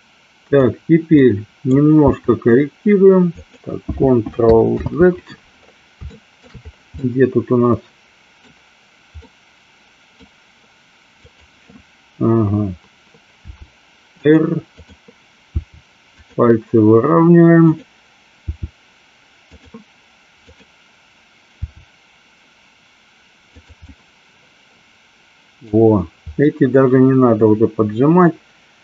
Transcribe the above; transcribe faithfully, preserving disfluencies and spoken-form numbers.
Так, теперь немножко корректируем. Так, контрол-зет. Где тут у нас? Ага. R. Пальцы выравниваем. Во. Эти даже не надо уже поджимать.